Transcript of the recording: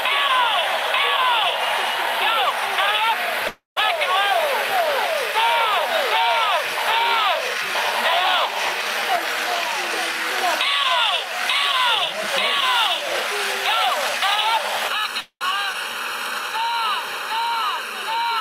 (no speech)